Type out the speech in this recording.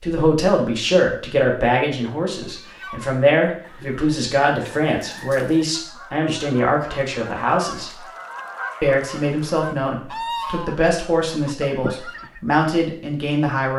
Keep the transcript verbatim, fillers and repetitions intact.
To the hotel, to be sure, to get our baggage and horses. And from there, if it pleases God, to France, where at least I understand the architecture of the houses. Barracks, he made himself known, took the best horse in the stables, mounted and gained the high road.